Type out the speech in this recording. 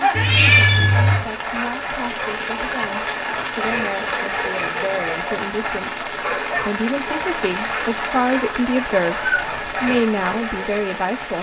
Like small patches of land to their north as they vary in certain distance, and even secrecy, as far as it can be observed, may now be very advisable.